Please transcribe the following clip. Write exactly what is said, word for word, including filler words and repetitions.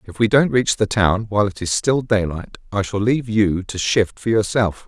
If we don't reach the town while it is still daylight, I shall leave you to shift for yourself.